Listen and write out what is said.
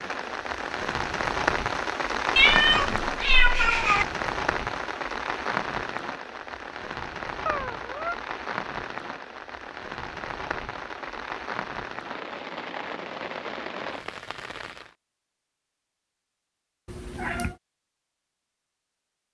(no speech)